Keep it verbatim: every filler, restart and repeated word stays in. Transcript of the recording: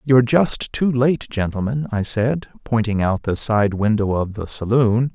"You're just too late, gentlemen," I said, pointing out the side window of the saloon.